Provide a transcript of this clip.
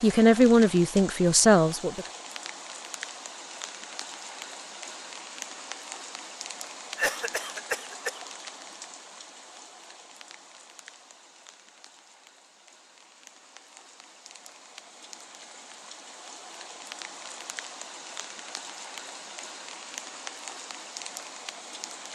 You can every one of you think for yourselves what the...